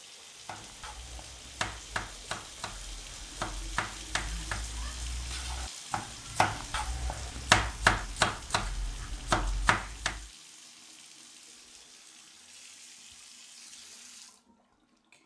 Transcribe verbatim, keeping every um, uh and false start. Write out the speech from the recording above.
(no speech)